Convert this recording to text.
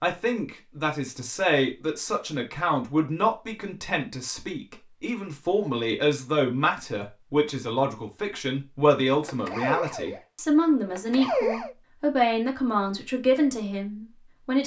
I think, that is to say, that such an account would not be content to speak, even formally, as though matter, which is a logical fiction, were the ultimate reality. Among them as an equal, obeying the commands which were given to him, when it